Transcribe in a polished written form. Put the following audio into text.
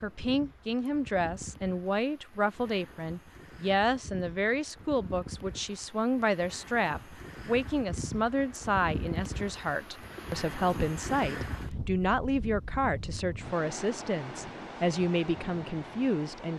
her pink gingham dress and white ruffled apron, yes, and the very school books which she swung by their strap, waking a smothered sigh in Esther's heart. Of help in sight, do not leave your car to search for assistance, as you may become confused and